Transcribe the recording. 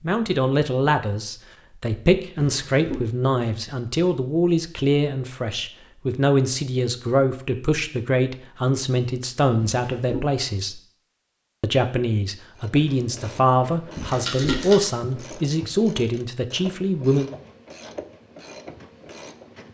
Mounted on little ladders, they pick and scrape with knives until the wall is clear and fresh, with no insidious growth to push the great uncemented stones out of their places. The Japanese, obedience to father, husband, or son is exalted into the chiefly women.